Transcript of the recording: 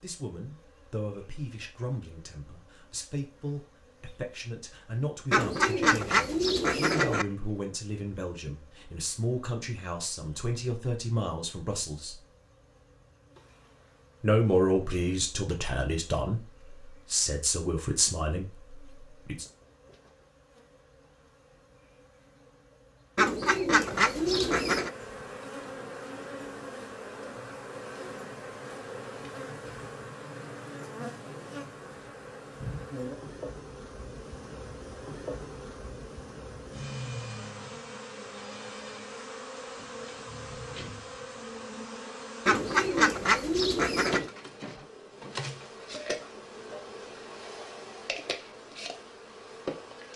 This woman, though of a peevish, grumbling temper, was faithful, affectionate, and not without education. She and Dalrymple went to live in Belgium, in a small country house some 20 or 30 miles from Brussels. "No moral, please, till the tale is done," said Sir Wilfrid, smiling.